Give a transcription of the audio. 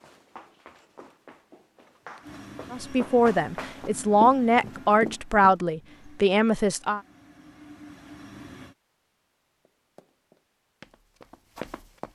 Just before them, its long neck arched proudly, the amethyst eye.